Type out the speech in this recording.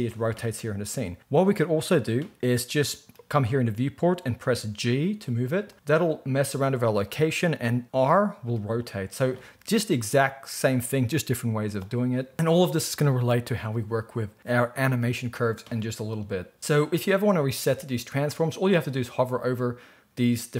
it rotates here in the scene. What we could also do is just come here in the viewport and press G to move it. That'll mess around with our location, and R will rotate. So just the exact same thing, just different ways of doing it. And all of this is going to relate to how we work with our animation curves in just a little bit. So if you ever want to reset these transforms, all you have to do is hover over these